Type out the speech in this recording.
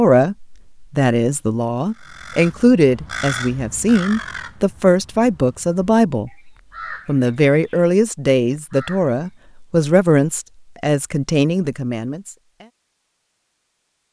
Torah, that is, the law, included, as we have seen, the first 5 books of the Bible. From the very earliest days, the Torah was reverenced as containing the commandments